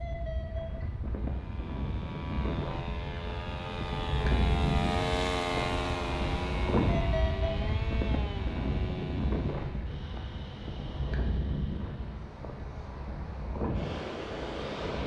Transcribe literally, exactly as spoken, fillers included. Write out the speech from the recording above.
(no speech)